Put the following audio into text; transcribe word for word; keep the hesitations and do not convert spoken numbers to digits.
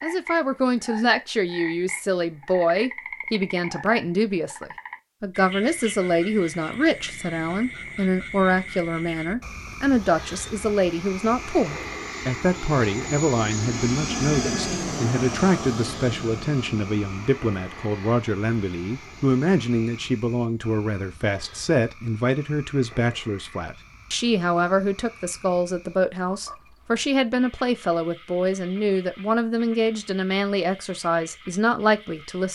As if I were going to lecture you, you silly boy. He began to brighten dubiously. A governess is a lady who is not rich, said Alan, in an oracular manner, and a duchess is a lady who is not poor. At that party, Eveline had been much noticed, and had attracted the special attention of a young diplomat called Roger Lambelie, who, imagining that she belonged to a rather fast set, invited her to his bachelor's flat. She, however, who took the sculls at the boathouse, for she had been a playfellow with boys and knew that one of them engaged in a manly exercise is not likely to listen